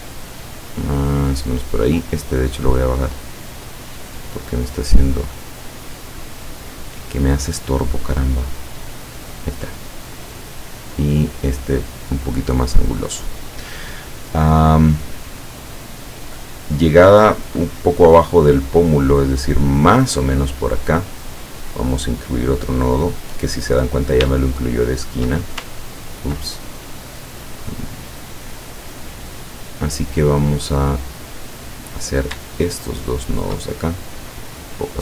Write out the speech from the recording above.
Más o menos por ahí. De hecho lo voy a bajar porque me está haciendo que me hace estorbo, caramba. Ahí está. Y un poquito más anguloso. Llegada un poco abajo del pómulo, es decir, más o menos por acá, vamos a incluir otro nodo que, si se dan cuenta, ya me lo incluyó de esquina. Ups. Así que vamos a hacer estos dos nodos acá, un poco